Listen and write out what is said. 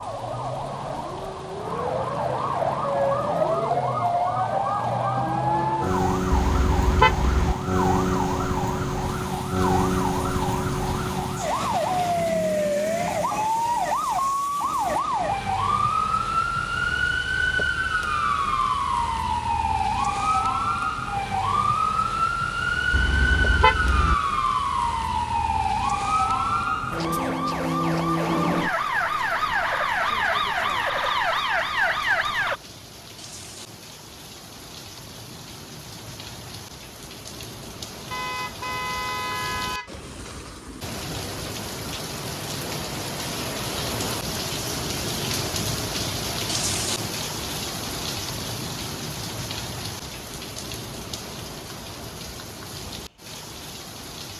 (no speech)